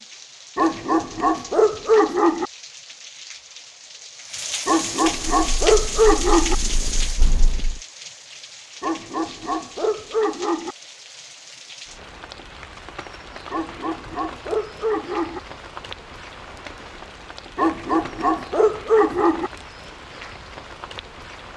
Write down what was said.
(no speech)